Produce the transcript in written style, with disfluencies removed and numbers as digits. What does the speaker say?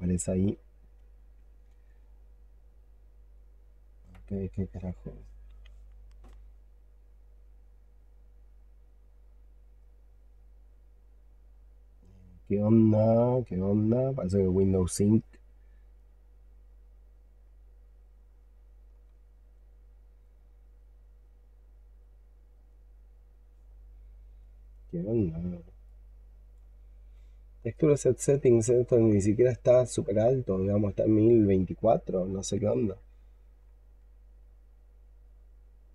Aparece ahí. Ok, ¿qué carajo? ¿Qué onda? ¿Qué onda? Parece que Windows Sync. ¿Qué onda? Texture set settings, esto ni siquiera está súper alto, digamos, está en 1024, no sé qué onda.